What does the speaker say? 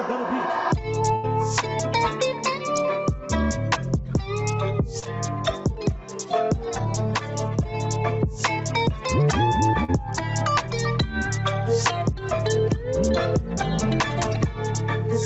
(no speech)